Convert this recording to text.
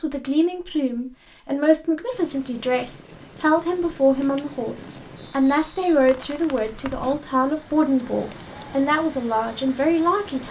with a gleaming plume, and most magnificently dressed, held him before him on the horse; and thus they rode through the wood to the old town of Bordingborg, and that was a large and very lively town.